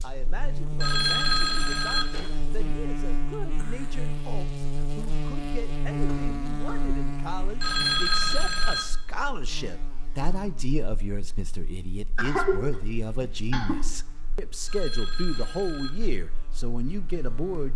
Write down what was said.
I imagine from his answer to the doctor that he is a good-natured folks who could get anything he wanted in college except a scholarship. That idea of yours, Mr. Idiot, is worthy of a genius. Scheduled through the whole year, so when you get aboard